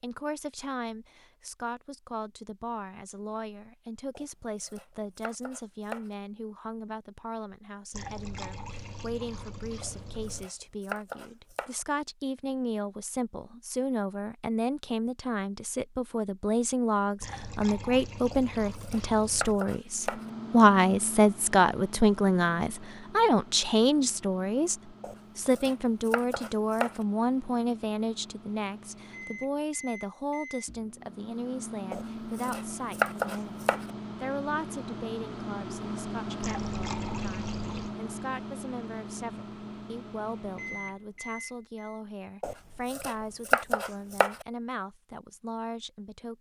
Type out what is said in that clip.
In course of time, Scott was called to the bar as a lawyer and took his place with the dozens of young men who hung about the Parliament House in Edinburgh, waiting for briefs of cases to be argued. The Scotch evening meal was simple, soon over, and then came the time to sit before the blazing logs on the great open hearth and tell stories. "Why," said Scott with twinkling eyes, "I don't change stories." Slipping from door to door, from one point of vantage to the next, the boys made the whole distance of the enemy's land without sight of the enemy. There were lots of debating clubs in the Scotch capital at the time, and Scott was a member of several. A well-built lad with tousled yellow hair, frank eyes with a twinkle in them, and a mouth that was large and betokened